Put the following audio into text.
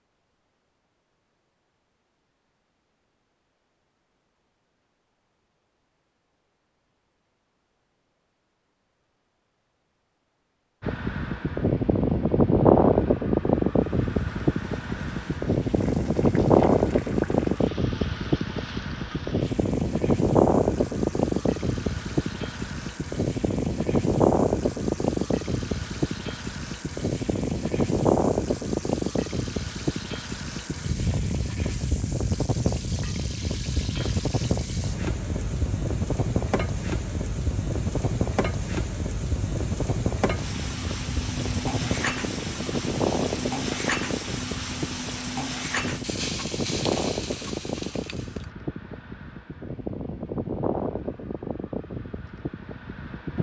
(no speech)